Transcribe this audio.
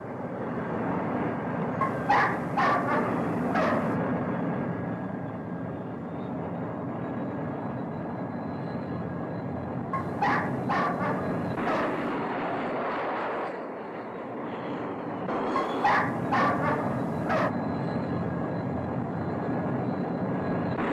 (no speech)